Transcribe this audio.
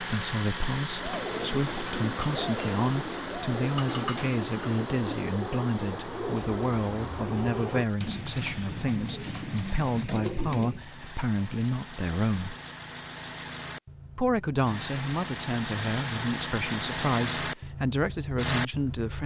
And so they passed, swift and constantly on, till the eyes of the gazer grew dizzy and blinded with the whirl of a never varying succession of things impelled by a power apparently not their own. Before I could answer, her mother turned to her with an expression of surprise, and directed her attention to the